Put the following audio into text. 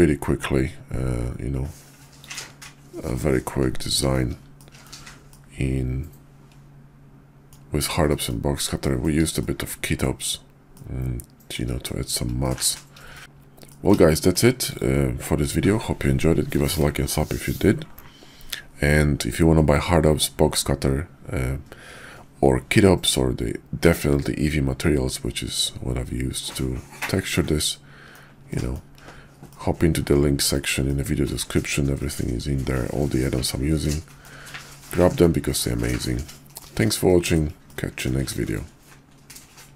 really quickly, you know, a very quick design with hardops and box cutter. We used a bit of ketops, you know, to add some mats. Well guys, that's it for this video. Hope you enjoyed it. Give us a like and sub if you did. And if you want to buy hardops, box cutter, or ketops, or the definitely EV materials, which is what I've used to texture this, you know, hop into the link section in the video description. Everything is in there, all the add-ons I'm using. Grab them because they're amazing. Thanks for watching. Catch you next video.